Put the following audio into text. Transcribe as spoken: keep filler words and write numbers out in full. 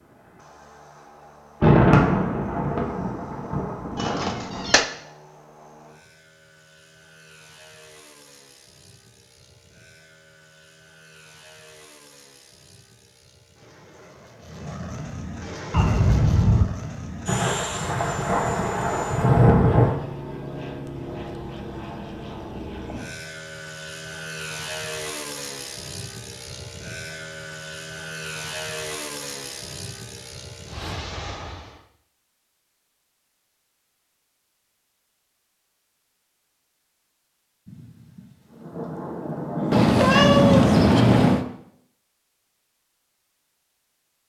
(no speech)